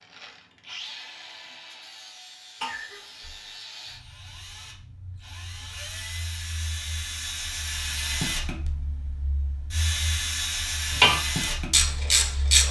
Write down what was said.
(no speech)